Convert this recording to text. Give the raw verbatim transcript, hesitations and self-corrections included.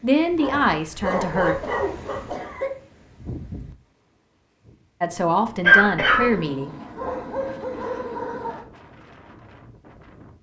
Then the eyes turned to her. Had so often done at prayer meeting.